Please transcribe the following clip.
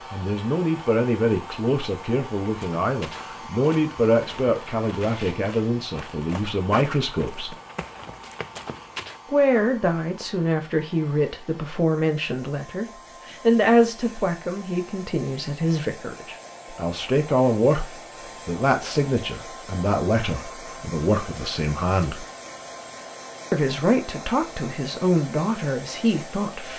And there's no need for any very close or careful looking either. No need for expert calligraphic evidence or for the use of microscopes. Ware died soon after he writ the before-mentioned letter, and as to Thwackum, he continues at his vicarage. I'll stake all worth that signature and that letter are the work of the same hand. It is right to talk to his own daughter as he thought